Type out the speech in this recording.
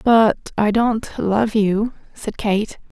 "But I don't love you," said Kate.